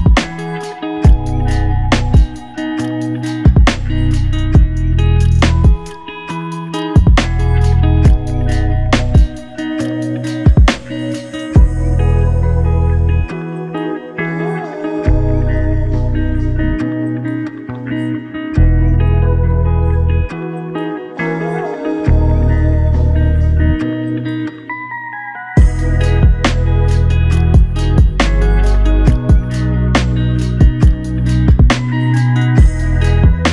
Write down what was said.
(no speech)